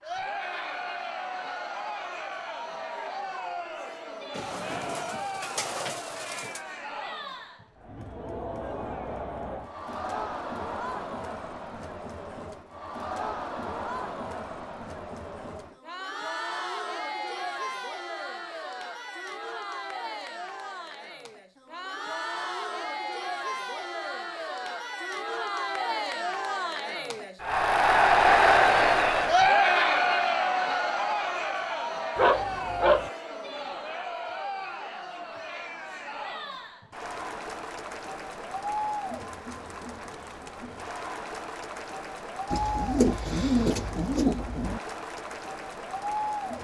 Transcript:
(no speech)